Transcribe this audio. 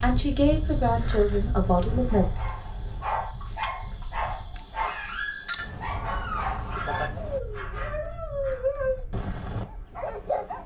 and she gave her grandchildren a bottle of milk.